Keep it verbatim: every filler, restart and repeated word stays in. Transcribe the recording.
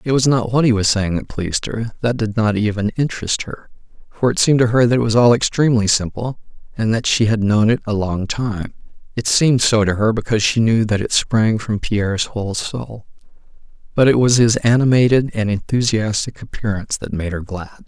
It was not what he was saying that pleased her. That did not even interest her, for it seemed to her that it was all extremely simple, and that she had known it a long time. It seemed so to her because she knew that it sprang from Pierre's whole soul. But it was his animated and enthusiastic appearance that made her glad.